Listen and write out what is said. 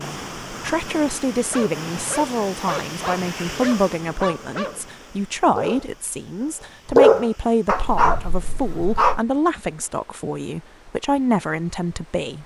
Treacherously deceiving me several times by making humbugging appointments, you tried, it seems, to make me play the part of a fool and a laughingstock for you, which I never intend to be.